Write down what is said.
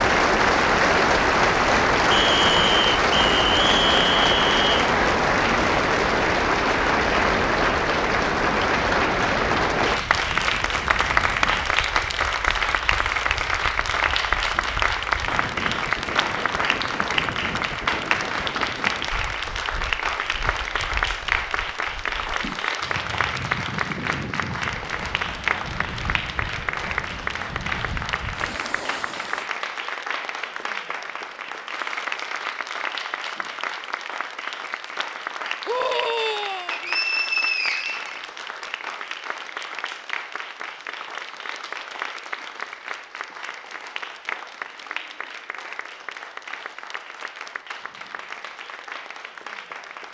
(no speech)